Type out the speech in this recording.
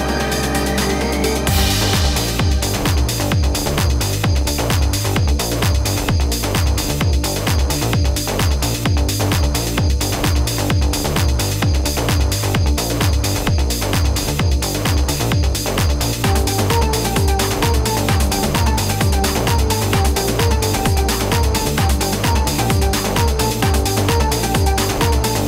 (no speech)